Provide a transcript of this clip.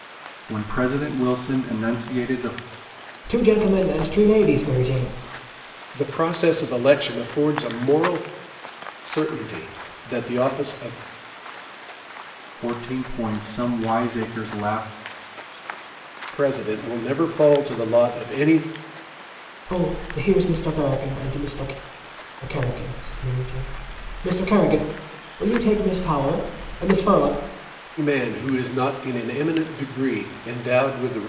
When President Wilson enunciated the 2 gentlemen and 2 ladies greeting. The process of election affords a moral certainty that the office of 14 points, some wiseacres laugh. President will never fall to the lot of any. Oh, here's Mr. Bergen and Mr. Kerrigan. Mr. Kerrigan, will you take Miss Power and Miss Furlong? A man who is not in an eminent degree endowed with the